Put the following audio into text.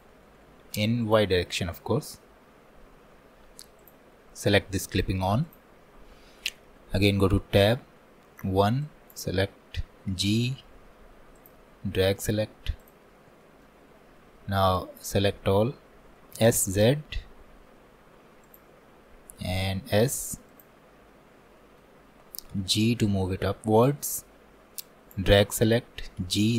in Y direction, of course. Select this clipping on. Again go to tab 1, select G, drag select. Now select all SZ and S, G to move it upwards, drag select G,